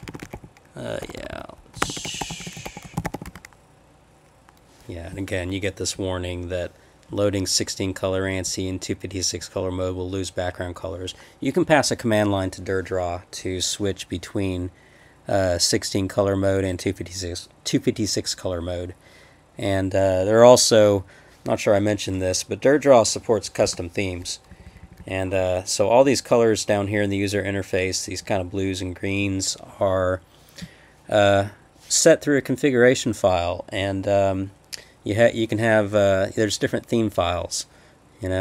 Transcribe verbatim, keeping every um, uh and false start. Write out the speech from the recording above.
Uh, yeah. Yeah, and again, you get this warning that loading sixteen color ANSI and two fifty-six color mode will lose background colors. You can pass a command line to DirDraw to switch between uh, sixteen color mode and two fifty-six color mode. And uh, there are also, not sure I mentioned this, but DirDraw supports custom themes. And uh, so all these colors down here in the user interface, these kind of blues and greens, are uh, set through a configuration file. And um, you, ha you can have, uh, there's different theme files.